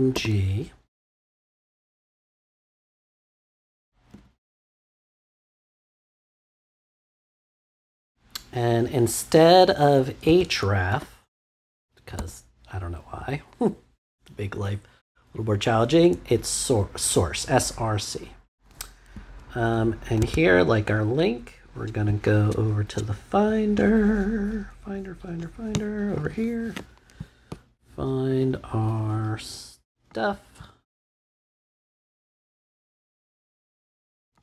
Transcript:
G. And instead of href, because I don't know why, big life, a little more challenging, it's source, SRC. And here, like our link, we're going to go over to the finder, over here, find our stuff.